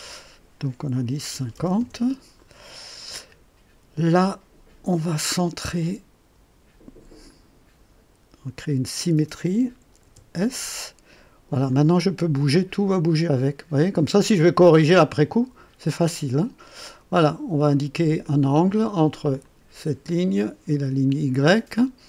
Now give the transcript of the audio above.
Donc on a dit 50. Là, on va centrer, on va créer une symétrie S. Voilà, maintenant je peux bouger, tout va bouger avec. Vous voyez, comme ça, si je vais corriger après coup, c'est facile. Hein. Voilà, on va indiquer un angle entre cette ligne et la ligne Y.